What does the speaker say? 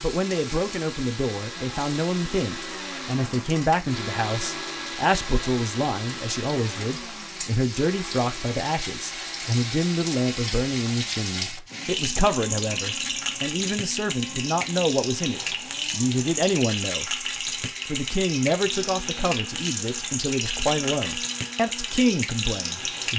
But when they had broken open the door, they found no one within, and as they came back into the house, Ashbutchel was lying, as she always did, in her dirty frock by the ashes, and a dim little lamp was burning in the chimney. It was covered, however, and even the servant did not know what was in it, neither did anyone know, for the king never took off the cover to eat of it until he was quite alone. Can't the king complain?